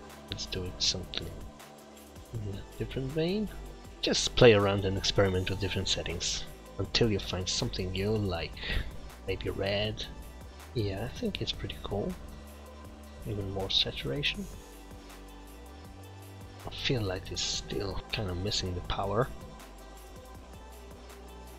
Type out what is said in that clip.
Let's do it something in a different vein. Just play around and experiment with different settings until you find something you like. Maybe red. Yeah, I think it's pretty cool. Even more saturation. I feel like it's still kind of missing the power.